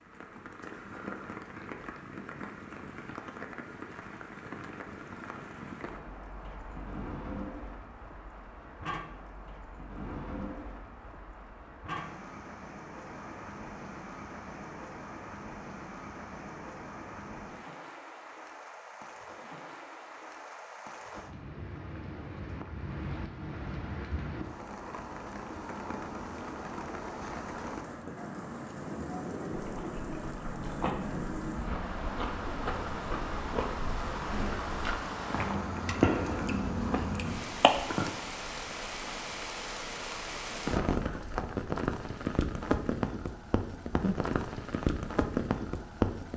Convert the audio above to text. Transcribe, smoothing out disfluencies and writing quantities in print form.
(no speech)